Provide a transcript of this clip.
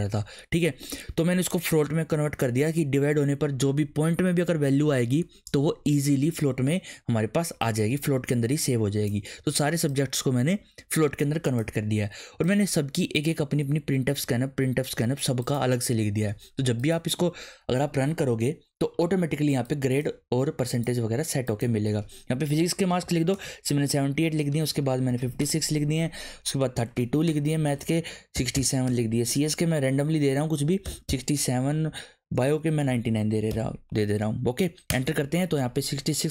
था, ठीक है। तो मैंने इसको फ्लोट में कन्वर्ट कर दिया कि डिवाइड होने पर जो भी पॉइंट में भी अगर वैल्यू आएगी तो वो ईजिली फ्लोट में हमारे पास आ जाएगी, फ्लोट के अंदर ही सेव हो जाएगी। तो सारे सब्जेक्ट्स को मैंने फ्लोट के अंदर कन्वर्ट कर दिया है और मैंने सबकी एक एक अपनी अपनी प्रिंटफ स्कैनअप सबका अलग से लिख दिया है। तो जब भी आप इसको अगर आप रन करोगे तो ऑटोमेटिकली यहाँ पे ग्रेड और परसेंटेज वगैरह सेट होके मिलेगा। यहाँ पे फिजिक्स के मार्क्स लिख दो, मैंने 78 लिख दिए, उसके बाद मैंने 56 लिख दिए, उसके बाद 32 लिख दिए, मैथ के 67 लिख दिए, CS के मैं रैंडमली दे रहा हूँ कुछ भी 67, बायो के मैं 99 दे रहा हूँ। ओके, एंटर करते हैं तो यहाँ पे 66